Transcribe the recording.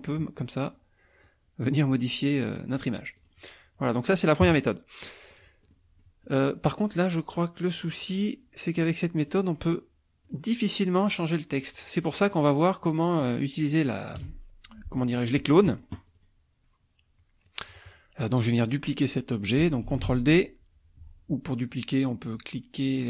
peut comme ça venir modifier notre image. Voilà, donc ça c'est la première méthode. Par contre là je crois que le souci c'est qu'avec cette méthode on peut difficilement changer le texte. C'est pour ça qu'on va voir comment utiliser les clones. Donc je vais venir dupliquer cet objet, donc CTRL D, ou pour dupliquer on peut cliquer